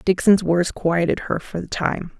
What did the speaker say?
Dixon's words quieted her for the time.